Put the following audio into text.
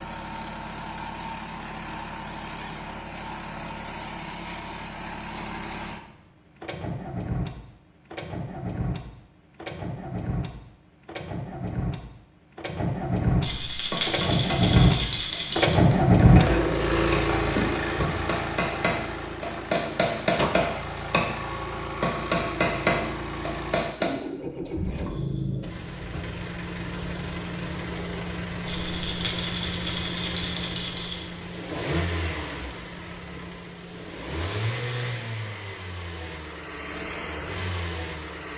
(no speech)